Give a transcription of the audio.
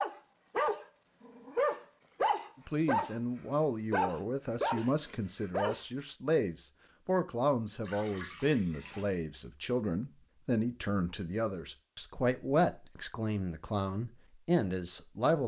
Please, and while you are with us, you must consider us your slaves, for clowns have always been the slaves of children." Then he turned to the others. "Quite wet!" exclaimed the Clown, "and as liable